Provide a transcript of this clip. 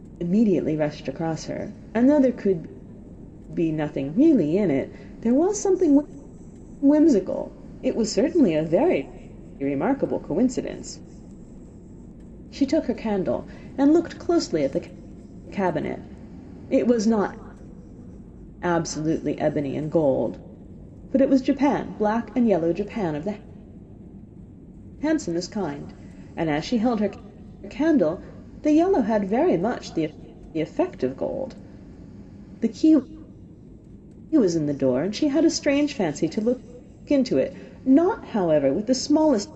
immediately rushed across her, and though there could be nothing really in it, there was something whimsical. It was certainly a very remarkable coincidence. She took her candle and looked closely at the cabinet. It was not absolutely ebony and gold, but it was Japan, black and yellow Japan of the handsomest kind, and as she held her candle, the yellow had very much the effect of gold. The key was in the door, and she had a strange fancy to look into it, not, however, with the smallest